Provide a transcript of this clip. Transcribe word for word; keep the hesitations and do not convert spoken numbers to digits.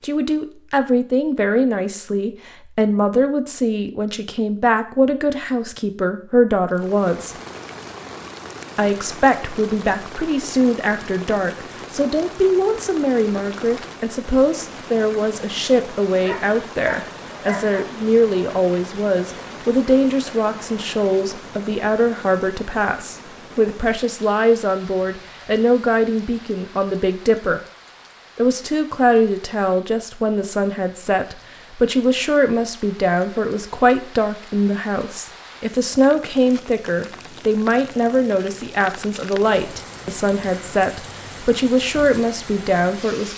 She would do everything very nicely, and Mother would see when she came back what a good housekeeper her daughter was. I expect we'll be back pretty soon after dark, so don't be lonesome, Mary Margaret. I suppose there was a ship away out there, as there nearly always was, with the dangerous rocks and shoals of the outer harbor to pass, with precious lives on board and no guiding beacon on the Big Dipper. It was too cloudy to tell just when the sun had set, but she was sure it must be down, for it was quite dark in the house. If the snow came thicker, they might never notice the absence of a light. The sun had set, but she was sure it must be down, for it was